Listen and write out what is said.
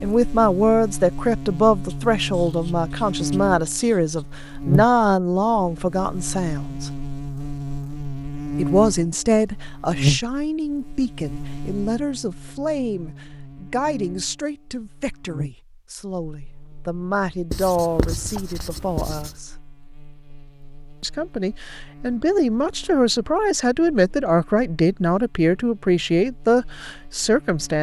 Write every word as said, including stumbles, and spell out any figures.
And with my words there crept above the threshold of my conscious mind a series of nine long-forgotten sounds. It was instead a shining beacon in letters of flame, guiding straight to victory. Slowly, the mighty door receded before us. Company, and Billy, much to her surprise, had to admit that Arkwright did not appear to appreciate the circumstance.